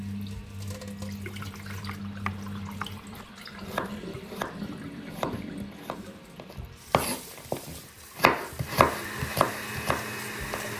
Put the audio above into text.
(no speech)